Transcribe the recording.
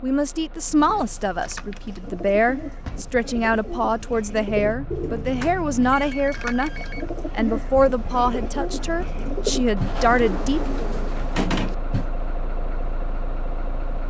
"We must eat the smallest of us," repeated the bear, stretching out a paw towards the hare; but the hare was not a hare for nothing, and before the paw had touched her, she had darted deep